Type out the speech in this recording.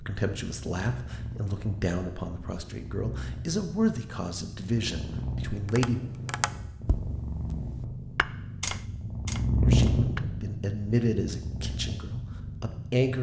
A contemptuous laugh in looking down upon the prostrate girl is a worthy cause of division between Lady... where she would have been admitted as a kitchen girl, of anger